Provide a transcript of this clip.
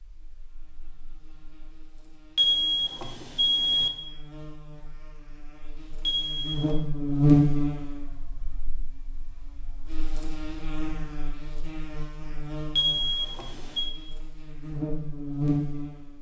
(no speech)